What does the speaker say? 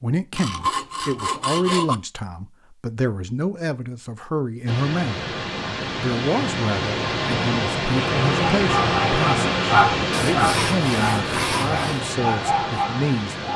When it came, it was already lunchtime, but there was no evidence of hurry in her manner. There was, rather, an almost painful hesitation in the passage. It was Henry and I beside themselves with knees